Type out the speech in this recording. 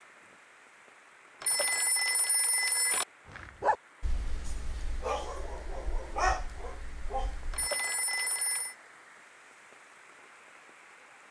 (no speech)